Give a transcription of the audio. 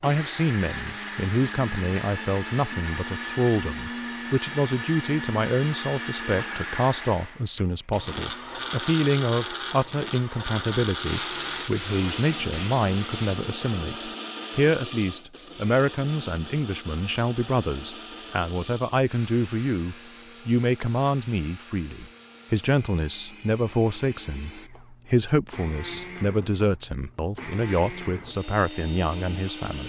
I have seen men, in whose company I felt nothing but a thraldom, which it was a duty to my own self-respect to cast off as soon as possible, a feeling of utter incompatibility with whose nature mine could never assimilate. Here, at least, Americans and Englishmen shall be brothers, and whatever I can do for you, you may command me freely. His gentleness never forsakes him. His hopefulness never deserts him. In a yacht with Sir Paraffin Young and his family.